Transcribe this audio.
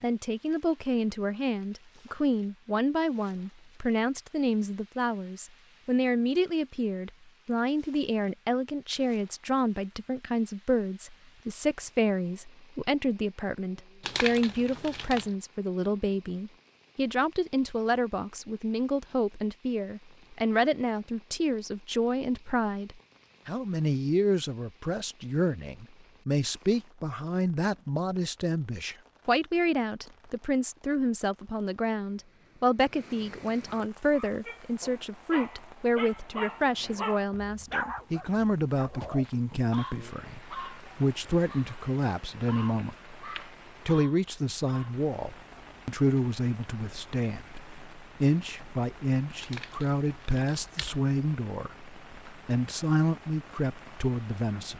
Then taking the bouquet into her hand, the Queen, one by one, pronounced the names of the flowers, when there immediately appeared, flying through the air in elegant chariots drawn by different kinds of birds, the 6 fairies, who entered the apartment, bearing beautiful presents for the little baby. He had dropped it into a letter box with mingled hope and fear, and read it now through tears of joy and pride. How many years of repressed yearning may speak behind that modest ambition! Quite wearied out, the prince threw himself upon the ground, while Bécafigue went on further in search of fruit wherewith to refresh his royal master. He clambered about the creaking canopy frame, which threatened to collapse at any moment, till he reached the side wall the intruder was able to withstand. Inch by inch he crowded past the swaying door and silently crept toward the venison.